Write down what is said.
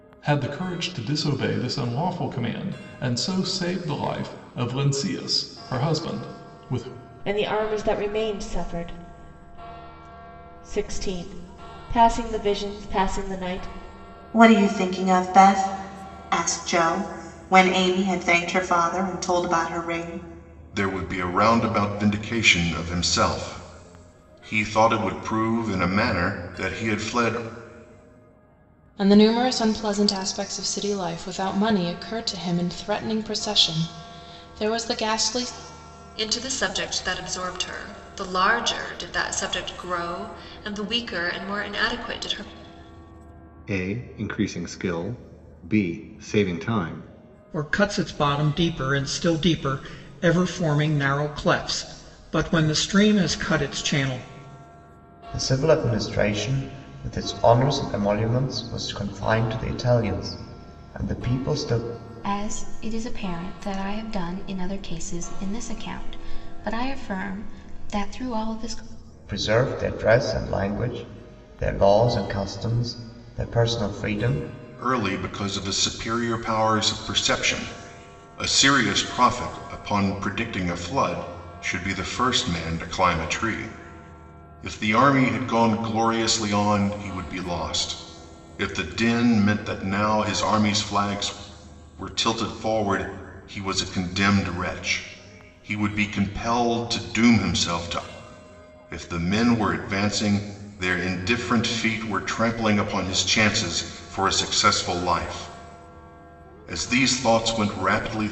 had the courage to disobey this unlawful command, and so saved the life of Lynceus, her husband, and the armies that remained suffered. 16. Passing the visions, passing the night. "What are you thinking of, Beth?" asked Joe, when Amy had thanked her father and told about her ring. There would be a roundabout vindication of himself. He thought it would prove in a manner that he had fled. And the numerous unpleasant aspects of city life without money occurred to him in threatening procession. There was the ghastly into the subject that absorbed her. The larger did that subject grow, and the weaker and more inadequate did her. A. Increasing skill. B. Saving time. Or cuts its bottom deeper and still deeper, ever forming narrow clefts. But when the stream has cut its channel. The civil administration, with its honors and emoluments, was confined to the Italians, and the people still. As it is apparent that I have done in other cases in this account, but I affirm that through all of this preserved their dress and language, their laws and customs, their personal freedom, early because of the superior powers of perception. A serious prophet, upon predicting a flood, should be the first man to climb a tree. If the army had gone gloriously on, he would be lost. If the din meant that now his army's flags were tilted forward, he was a condemned wretch. He would be compelled to doom himself to. If the men were advancing, their indifferent feet were trampling upon his chances for a successful life. As these thoughts went rapidly